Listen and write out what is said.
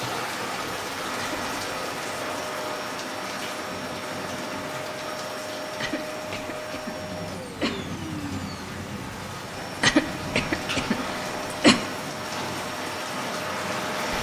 (no speech)